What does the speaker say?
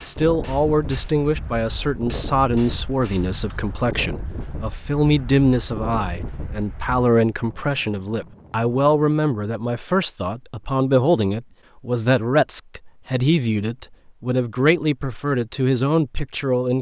Still, all were distinguished by a certain sodden swarthiness of complexion, a filmy dimness of eye, and pallor and compression of lip. I well remember that my first thought, upon beholding it, was that Retzk, had he viewed it, would have greatly preferred it to his own pictorial